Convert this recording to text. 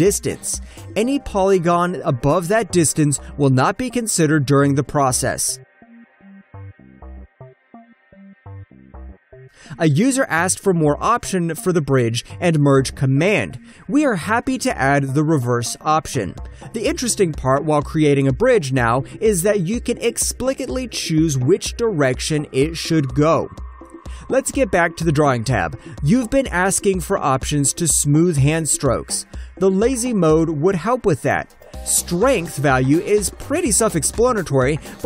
distance. Any polygon above that distance will not be considered during the process. A user asked for more option for the bridge and merge command. We are happy to add the reverse option. The interesting part while creating a bridge now is that you can explicitly choose which direction it should go. Let's get back to the drawing tab. You've been asking for options to smooth hand strokes. The lazy mode would help with that. Strength value is pretty self-explanatory,